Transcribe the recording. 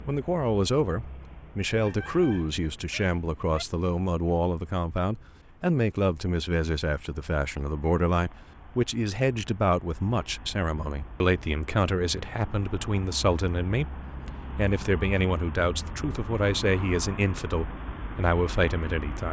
When the quarrel was over, Michel de Cruz used to shamble across the low mud wall of the compound and make love to Miss Vezes after the fashion of the borderline, which is hedged about with much ceremony. Relate the encounter as it happened between the Sultan and me, and if there be anyone who doubts the truth of what I say, he is an infidel, and I will fight him at any time.